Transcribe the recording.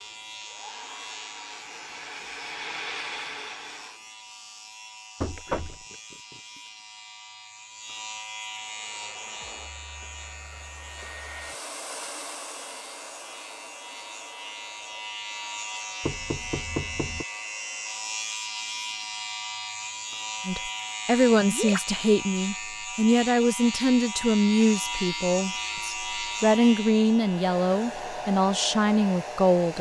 And everyone seems to hate me, and yet I was intended to amuse people. It's red and green and yellow, and all shining with gold.